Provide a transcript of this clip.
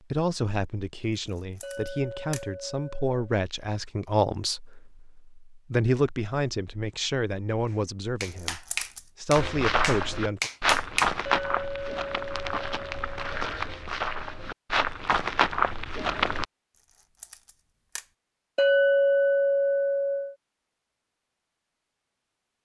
It also happened occasionally that he encountered some poor wretch asking alms. Then he looked behind him to make sure that no one was observing him, stealthily approached the